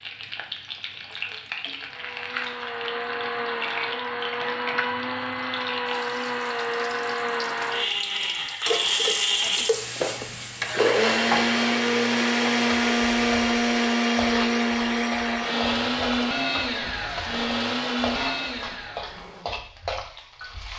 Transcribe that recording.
(no speech)